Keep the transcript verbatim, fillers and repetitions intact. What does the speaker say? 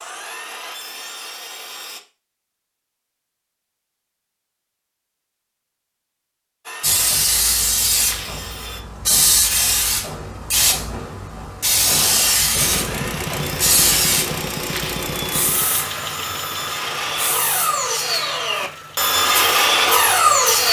(no speech)